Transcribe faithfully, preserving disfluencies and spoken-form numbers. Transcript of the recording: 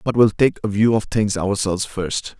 but we'll take a view of things ourselves first.